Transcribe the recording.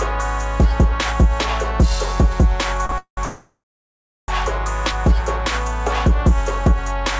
(no speech)